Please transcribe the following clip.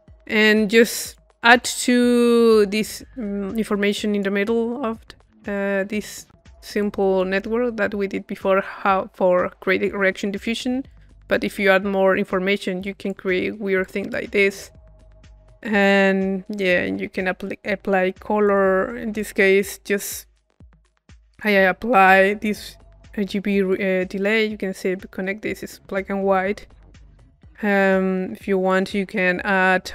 and just add to this information in the middle of this simple network that we did before for creating reaction diffusion. But if you add more information, you can create weird things like this. And yeah, you can apply color. In this case, just I apply this RGB delay. You can say connect this is black and white. If you want, you can add